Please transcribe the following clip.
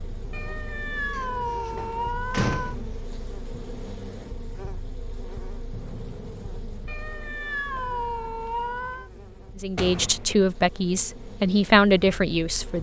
Is engaged two of Becky's, and he found a different use for